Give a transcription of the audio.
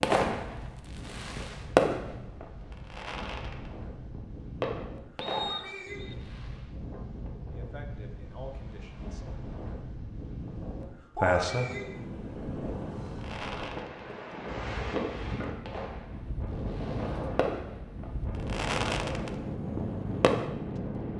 Effective in all conditions. Fasten.